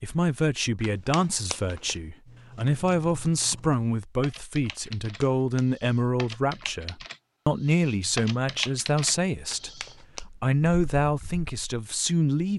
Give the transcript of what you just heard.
If my virtue be a dancer's virtue, and if I have often sprung with both feet into gold and emerald rapture, not nearly so much as thou sayest, I know thou thinkest of soon leaving